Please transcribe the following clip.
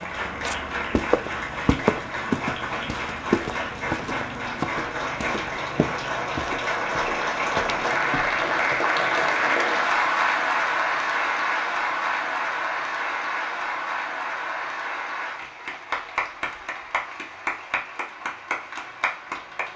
(no speech)